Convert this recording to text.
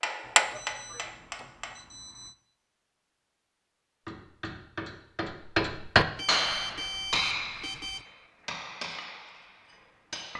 (no speech)